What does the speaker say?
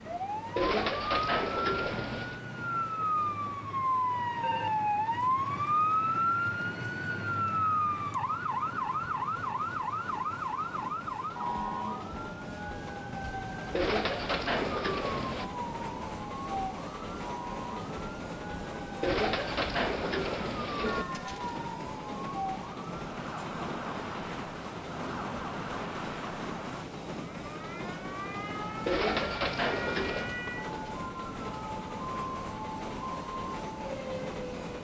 (no speech)